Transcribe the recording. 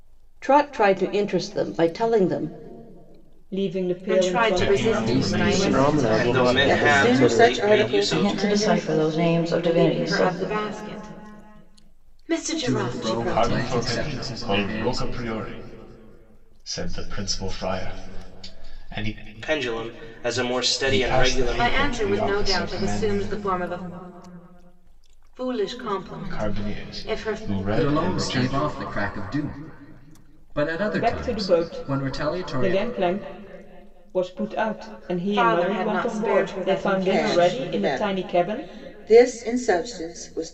Trot tried to interest them by telling them, leaving the pail and tried to resist these names. The men have such articles and to decipher those names of divinities. Of the basket. Mr. Girard, Loca Priori, said the principal friar. And he pendulum as a more steady and regular. My answer would no doubt have assumed the form of a foolish compliment. If her who read alone stave off the crack of doom. But at other times, when retaliatory the gangplank was put out, and he and Mother went on board, they found dinner ready in the tiny cabin. This, in substance, was